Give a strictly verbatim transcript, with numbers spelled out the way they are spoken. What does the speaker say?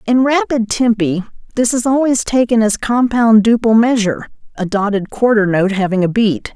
In rapid Tempi, this is always taken as compound duple measure, a dotted quarter note having a beat.